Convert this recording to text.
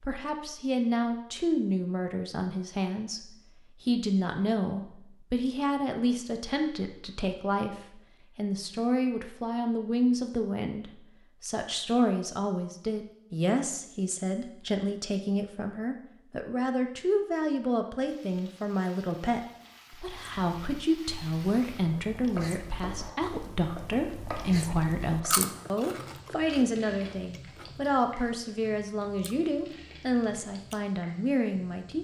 Perhaps he had now 2 new murders on his hands. He did not know, but he had at least attempted to take life, and the story would fly on the wings of the wind. Such stories always did. "Yes," he said, gently taking it from her, "but rather too valuable a plaything for my little pet." "But how could you tell where it entered or where it passed out, Doctor?" inquired Elsie. "Oh, fighting's another thing, but I'll persevere as long as you do, unless I find I'm wearying my teeth."